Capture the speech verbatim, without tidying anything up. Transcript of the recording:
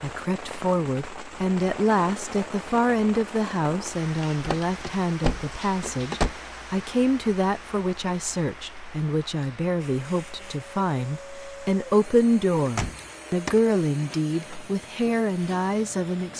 I crept forward, and at last, at the far end of the house and on the left hand of the passage, I came to that for which I searched, and which I barely hoped to find, an open door, a girl indeed, with hair and eyes of an